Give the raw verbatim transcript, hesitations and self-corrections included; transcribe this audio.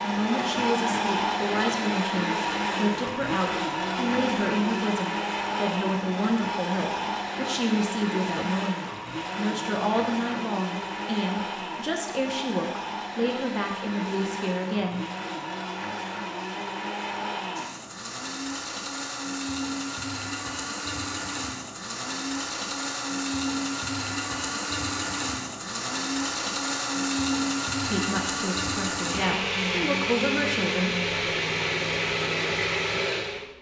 And when she was asleep, the wise woman came, lifted her out, and laid her in her bosom, fed her with a wonderful milk, which she received without knowing it, nursed her all the night long, and, just ere she woke, laid her back in the blue sphere again. Kate, much to express her doubt, looked over her shoulder